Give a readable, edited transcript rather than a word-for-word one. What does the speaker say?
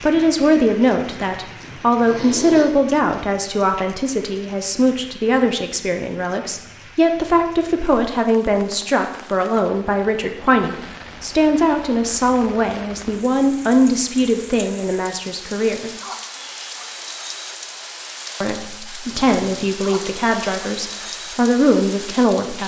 But it is worthy of note that, although considerable doubt as to authenticity has smooched the other Shakespearean relics, yet the fact of the poet having been struck for a loan by Richard Quiney stands out in a solemn way as the one undisputed thing in the master's career. 10, if you believe the cab drivers, are the ruins of Kenilworth Castle.